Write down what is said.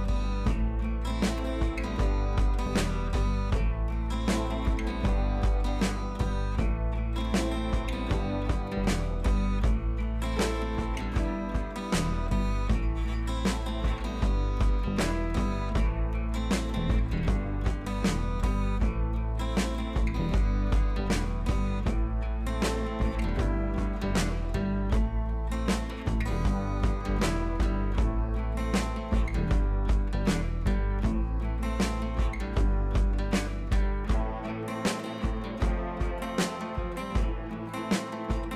(no speech)